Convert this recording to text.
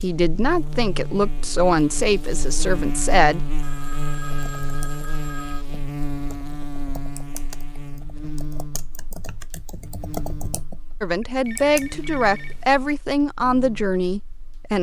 He did not think it looked so unsafe as his servant said. The servant had begged to direct everything on the journey